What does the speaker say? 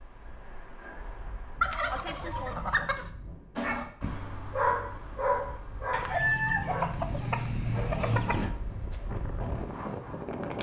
Okay, just hold.